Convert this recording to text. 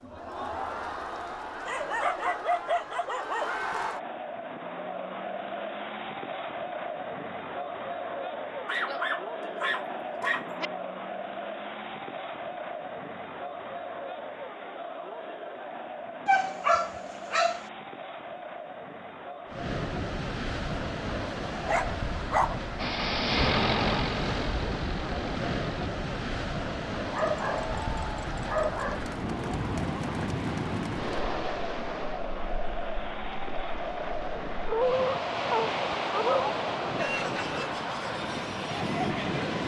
(no speech)